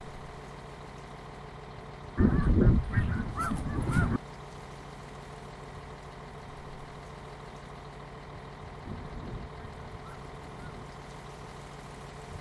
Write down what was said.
(no speech)